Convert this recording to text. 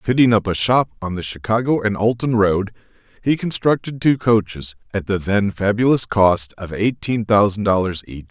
Fitting up a shop on the Chicago and Alton Road, he constructed 2 coaches at the then fabulous cost of $18,000 each.